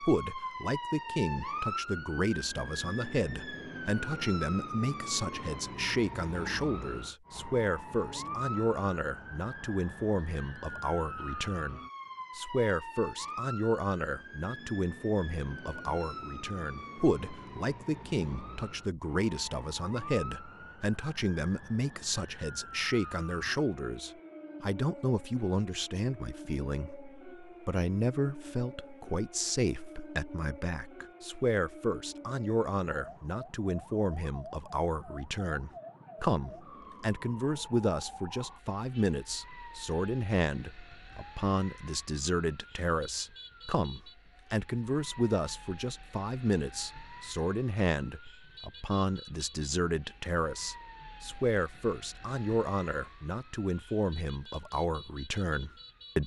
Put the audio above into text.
would, like the king, touch the greatest of us on the head, and touching them make such heads shake on their shoulders. Swear first on your honor not to inform him of our return. Swear first on your honor not to inform him of our return. Would, like the king, touch the greatest of us on the head, and touching them make such heads shake on their shoulders. I don't know if you will understand my feeling, but I never felt quite safe at my back. Swear first on your honor not to inform him of our return. Come and converse with us for just 5 minutes, sword in hand, upon this deserted terrace. Come and converse with us for just 5 minutes, sword in hand, upon this deserted terrace. Swear first on your honor not to inform him of our return.